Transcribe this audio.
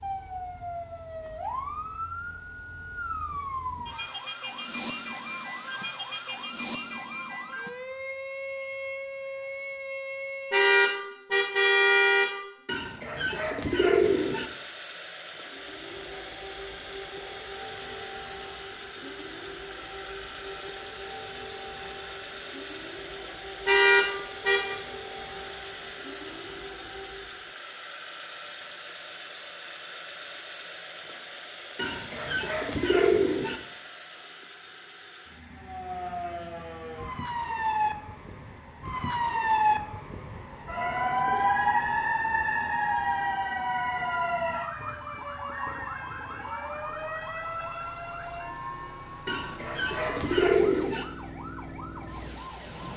(no speech)